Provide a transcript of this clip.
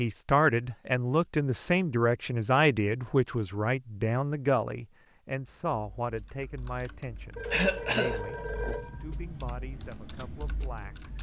He started and looked in the same direction as I did, which was right down the gully, and saw what had taken my attention, namely, the stooping bodies of a couple of blacks